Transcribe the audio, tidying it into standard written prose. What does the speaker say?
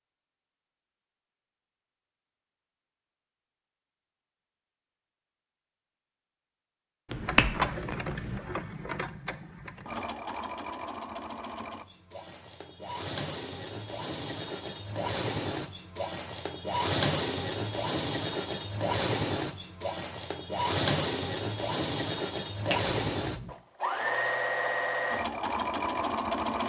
(no speech)